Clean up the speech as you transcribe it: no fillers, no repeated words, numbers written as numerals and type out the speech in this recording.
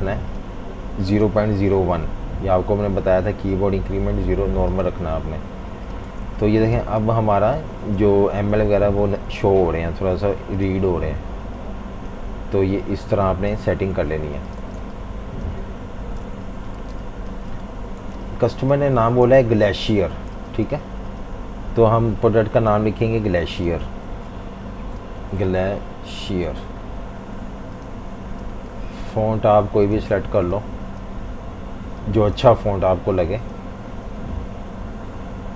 0.01, ये आपको मैंने बताया था कीबोर्ड इंक्रीमेंट 0 नॉर्मल रखना आपने। तो ये देखें अब हमारा जो ML वगैरह वो शो हो रहे हैं, थोड़ा सा रीड हो रहे हैं। तो ये इस तरह आपने सेटिंग कर लेनी है। कस्टमर ने नाम बोला है ग्लेशियर, ठीक है, तो हम प्रोडक्ट का नाम लिखेंगे ग्लेशियर। फ़ॉन्ट आप कोई भी सेलेक्ट कर लो, जो अच्छा फ़ॉन्ट आपको लगे।